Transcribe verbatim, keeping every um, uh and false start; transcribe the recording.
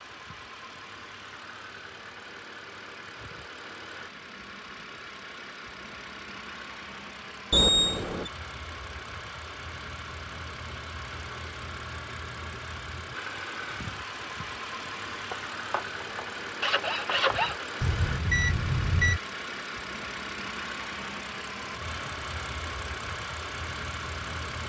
(no speech)